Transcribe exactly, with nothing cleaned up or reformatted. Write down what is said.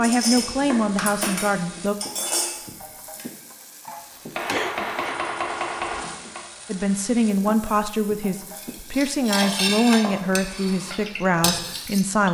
I have no claim on the house and garden. Look. Had been sitting in one posture with his piercing eyes lowering at her through his thick brows in silence.